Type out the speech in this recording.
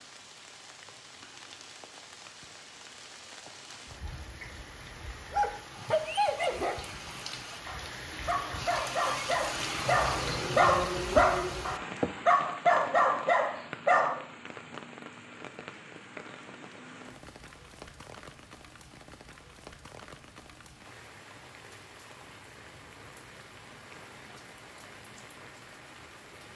(no speech)